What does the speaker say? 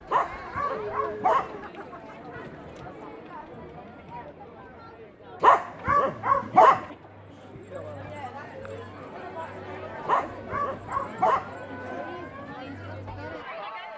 (no speech)